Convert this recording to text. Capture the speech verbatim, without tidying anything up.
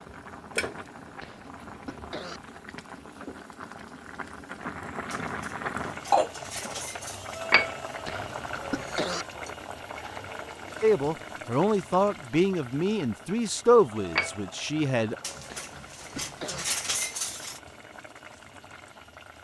Her only thought being of me and three stove lids, which she had